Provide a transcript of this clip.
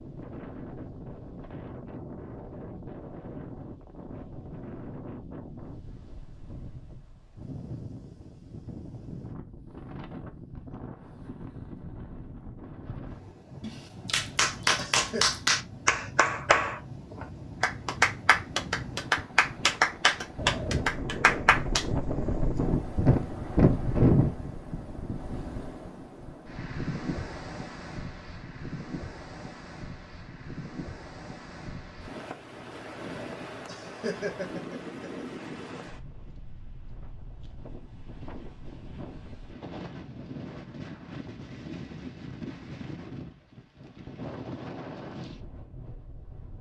(no speech)